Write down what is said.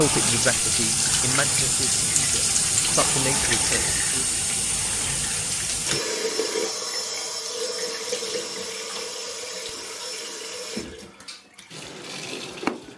University in Manchester, such a nature research.